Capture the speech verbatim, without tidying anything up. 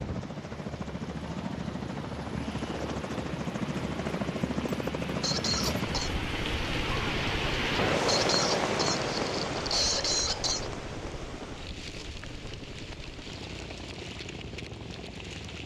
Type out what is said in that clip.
(no speech)